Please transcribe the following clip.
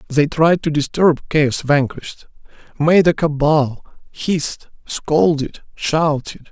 They tried to disturb Chaos Vanquished, made a cabal, hissed, scolded, shouted.